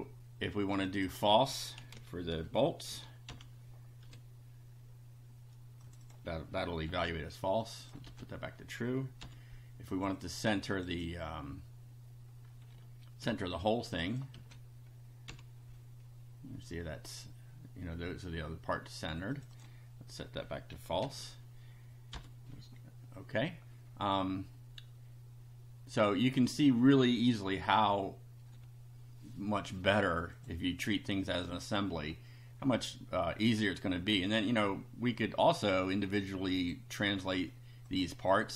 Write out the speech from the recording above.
if we want to do false for the bolts, that'll evaluate as false. Let's put that back to true. If we wanted to center the whole thing, you see that's, you know, those are the other parts centered. Let's set that back to false. Okay. So you can see really easily how much better, if you treat things as an assembly, how much easier it's going to be. And then, you know, we could also individually translate these parts